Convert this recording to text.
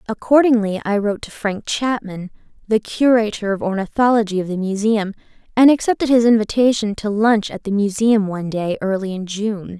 Accordingly, I wrote to Frank Chapman, the curator of ornithology of the museum, and accepted his invitation to lunch at the museum one day early in June.